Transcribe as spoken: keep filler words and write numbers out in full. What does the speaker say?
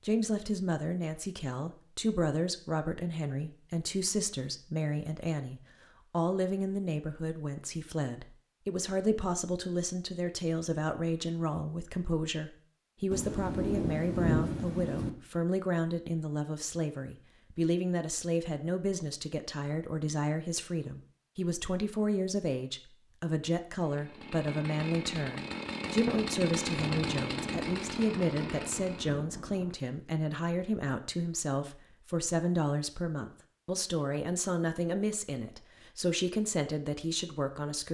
James left his mother, Nancy Kell, two brothers, Robert and Henry, and two sisters, Mary and Annie, all living in the neighborhood whence he fled. It was hardly possible to listen to their tales of outrage and wrong with composure. He was the property of Mary Brown, a widow, firmly grounded in the love of slavery, believing that a slave had no business to get tired or desire his freedom. He was twenty-four years of age, of a jet color, but of a manly turn. Jim owed service to Henry Jones. At least he admitted that said Jones claimed him and had hired him out to himself for seven dollars per month. Full story, and saw nothing amiss in it, so she consented that he should work on a schooner.